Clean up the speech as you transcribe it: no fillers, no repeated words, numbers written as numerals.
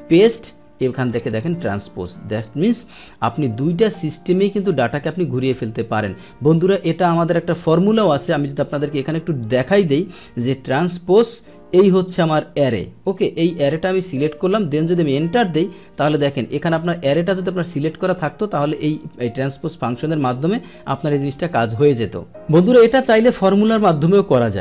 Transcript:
Paste, এখান থেকে দেখেন ট্রান্সপোজ। দ্যাট মিনস আপনি দুইটা সিস্টেমেই কিন্তু ডাটাকে আপনি ঘুরিয়ে ফেলতে পারেন। বন্ধুরা এটা আমাদের একটা ফর্মুলাও আছে, আমি যদি আপনাদেরকে এখানে একটু দেখাই দেই যে ট্রান্সপোজ এই হচ্ছে আমার অ্যারে। ওকে, এই অ্যারেটা আমি সিলেক্ট করলাম, দেন যদি আমি এন্টার দেই তাহলে দেখেন এখানে আপনার অ্যারেটা যদি আপনার সিলেক্ট করা থাকতো তাহলে এই ট্রান্সপোজ ফাংশনের মাধ্যমে আপনার এই জিনিসটা কাজ হয়ে যেত। বন্ধুরা এটা চাইলে ফর্মুলার মাধ্যমেও করা যায়।